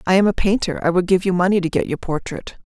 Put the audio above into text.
I am a painter. I would give you money to get your portrait.